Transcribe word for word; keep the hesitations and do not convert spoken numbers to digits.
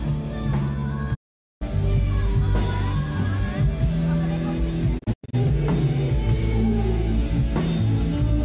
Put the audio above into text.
(no speech)